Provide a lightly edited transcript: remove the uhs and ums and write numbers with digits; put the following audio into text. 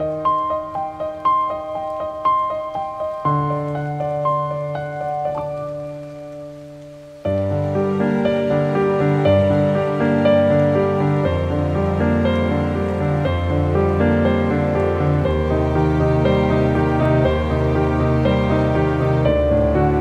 (no speech)